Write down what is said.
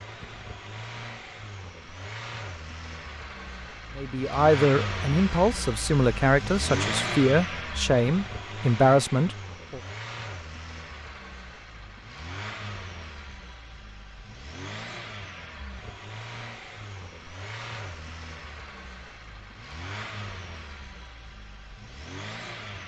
May be either an impulse of similar characters such as fear, shame, embarrassment,